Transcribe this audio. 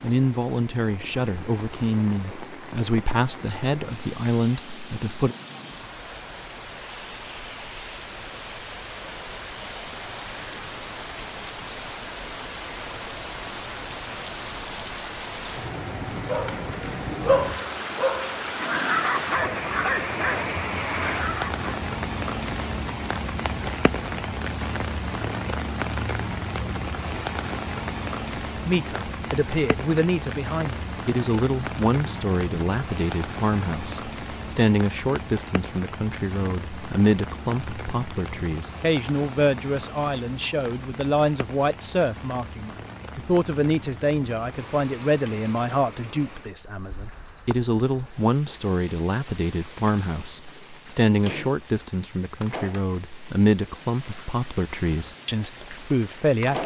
An involuntary shudder overcame me as we passed the head of the island at the foot. Miko had appeared with Anita behind him. It is a little one-story dilapidated farmhouse, standing a short distance from the country road, amid a clump of poplar trees. Occasional verdurous islands showed with the lines of white surf marking them. The thought of Anita's danger, I could find it readily in my heart to dupe this Amazon. It is a little one-story dilapidated farmhouse, standing a short distance from the country road, amid a clump of poplar trees. Proved fairly accurate.